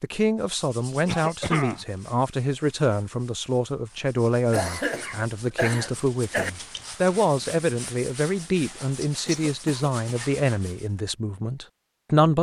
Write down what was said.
The king of Sodom went out to meet him after his return from the slaughter of Chedorlaomer and of the kings that were with him. There was evidently a very deep and insidious design of the enemy in this movement. None but